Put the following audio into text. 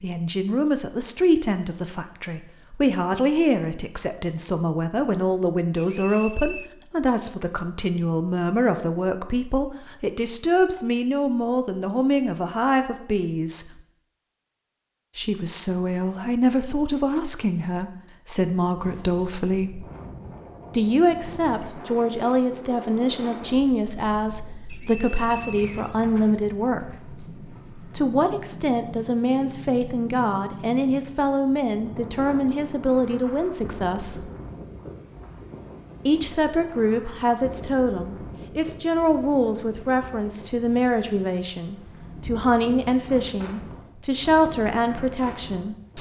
The engine room is at the street end of the factory. We hardly hear it except in summer weather when all the windows are open, and as for the continual murmur of the workpeople, it disturbs me no more than the humming of a hive of bees." "She was so ill, I never thought of asking her," said Margaret dolefully. "Do you accept George Eliot's definition of genius as the capacity for unlimited work? To what extent does a man's faith in God and in his fellow men determine his ability to win success? Each separate group has its totem, its general rules with reference to the marriage relation, to hunting and fishing, to shelter and protection,